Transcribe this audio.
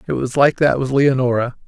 It was like that with Leonora.